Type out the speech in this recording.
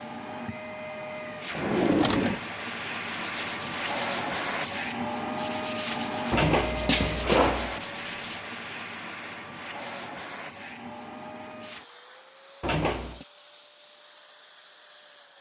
(no speech)